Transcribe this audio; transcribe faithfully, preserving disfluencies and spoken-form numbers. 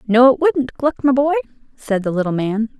"No, it wouldn't, Gluck, my boy," said the little man.